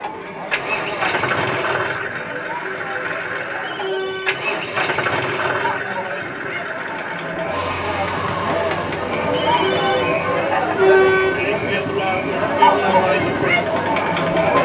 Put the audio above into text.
(no speech)